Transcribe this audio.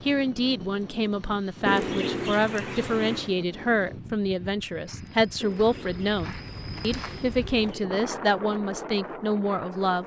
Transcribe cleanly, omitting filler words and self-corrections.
Here indeed one came upon the fact which forever differentiated her from the adventuress. Had Sir Wilfrid known, if it came to this, that one must think no more of love